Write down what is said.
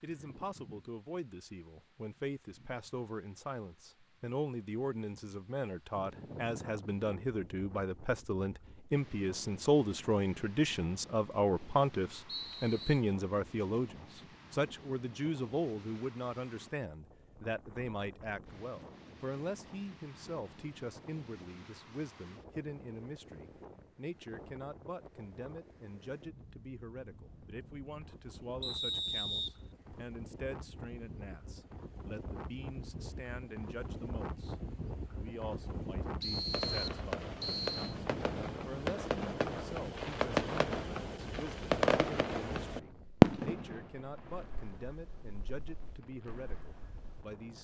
It is impossible to avoid this evil when faith is passed over in silence, and only the ordinances of men are taught, as has been done hitherto by the pestilent, impious, and soul-destroying traditions of our pontiffs and opinions of our theologians. Such were the Jews of old who would not understand, that they might act well. For unless he himself teach us inwardly this wisdom hidden in a mystery, nature cannot but condemn it and judge it to be heretical. But if we want to swallow such camels, and instead strain at gnats, let the beans stand and judge the motes. We also might indeed be satisfied with the counsel. For unless he himself teach us inwardly this wisdom hidden in a mystery, nature cannot but condemn it and judge it to be heretical. By these